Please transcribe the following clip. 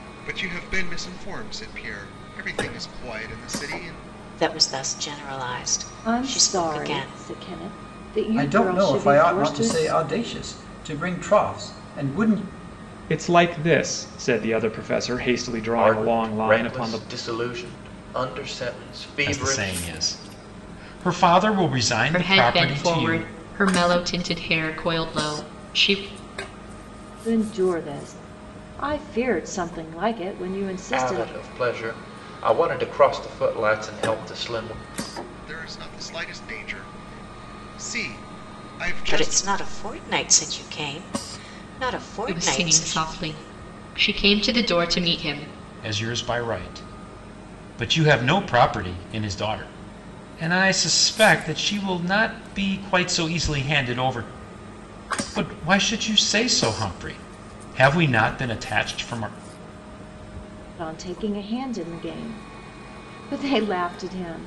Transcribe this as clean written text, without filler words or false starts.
But you have been misinformed, said Pierre. Everything is quiet in the city, and... That was thus generalized. She spoke again. Said Kenneth, that you I don't know if I ought not to say audacious, to bring troughs, and wouldn't... It's like this, said the other professor, hastily drawing a long line upon the... disillusioned, under sentence, feverish... As the saying is. Her father will resign the property to you. Her head bent forward, her mellow-tinted hair coiled low. She... Endure this. I feared something like it when you insisted... Avid of pleasure. I wanted to cross the footlights and help the slim one. There is not the slightest danger. See, I've just... But it's not a fortnight since you came. Not a fortnight. It was singing softly. She came to the door to meet him. As yours by right. But you have no property in his daughter. And I suspect that she will not be quite so easily handed over. But why should you say so, Humphrey? Have we not been attached from our... on taking a hand in the game. But they laughed at him.